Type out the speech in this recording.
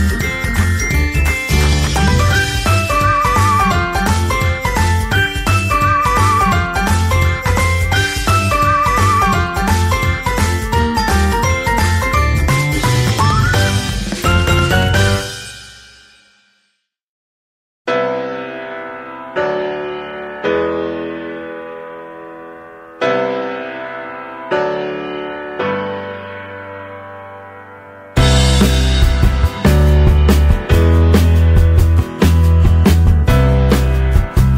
(no speech)